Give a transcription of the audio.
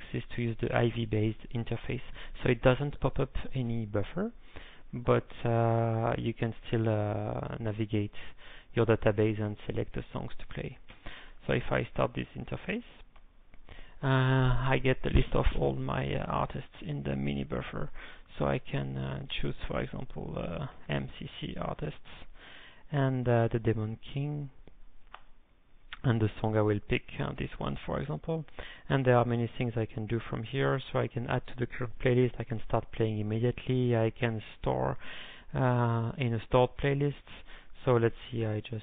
is to use the IV-based interface. So it doesn't pop up any buffer, but you can still navigate your database and select the songs to play. So if I start this interface, I get the list of all my artists in the mini buffer. So I can choose, for example, MCC artists and the Demon King, and the song I will pick this one, for example. And there are many things I can do from here. So I can add to the current playlist, I can start playing immediately, I can store in a stored playlist. So let's see, I just